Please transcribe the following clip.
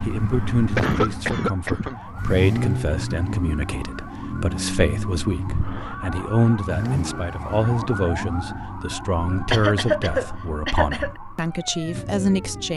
He importuned his priests for comfort, prayed, confessed, and communicated, but his faith was weak, and he owned that in spite of all his devotions, the strong terrors of death were upon him. Handkerchief as an exchange.